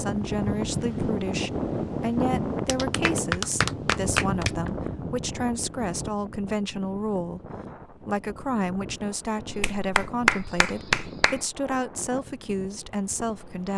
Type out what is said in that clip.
ungenerously prudish, and yet there were cases, this one of them, which transgressed all conventional rule. Like a crime which no statute had ever contemplated, it stood out self-accused and self-condemned.